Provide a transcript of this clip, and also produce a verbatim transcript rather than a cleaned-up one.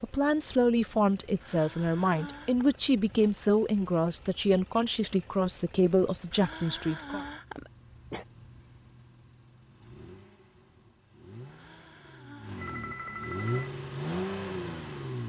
A plan slowly formed itself in her mind, in which she became so engrossed that she unconsciously crossed the cable of the Jackson Street car.